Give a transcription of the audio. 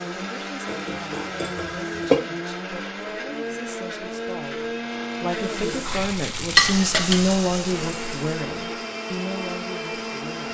Languages evolve when they change before their existence would start, like a faded garment which seems to be no longer worth wearing, no longer worth wearing.